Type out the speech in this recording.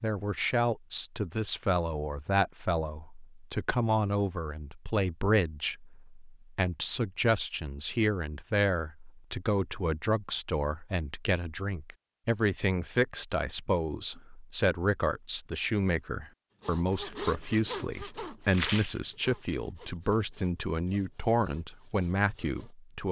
There were shouts to this fellow or that fellow to come on over and play bridge, and suggestions here and there to go to a drug store and get a drink. "Everything fixed, I s'pose," said Rickarts the shoemaker, most profusely, and Mrs. Chiffield to burst into a new torrent when Matthew, to